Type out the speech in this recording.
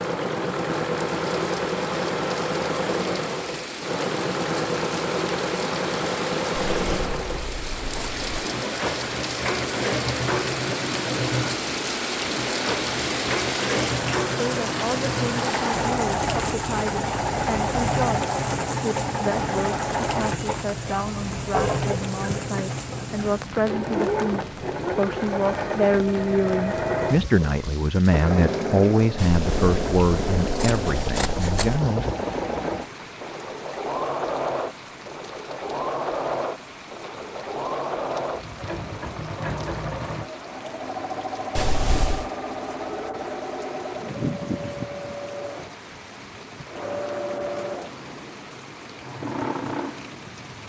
So that all the things that moved occupied the empty yard. With that work the Castle sat down on the grass by the mount-side, and was presently asleep, for she was very weary. Mr. Knightley was a man that always had the first word in everything in general.